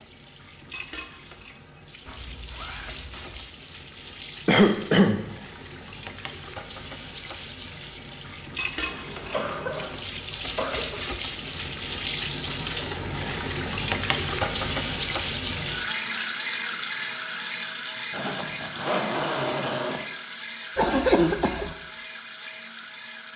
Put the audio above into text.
(no speech)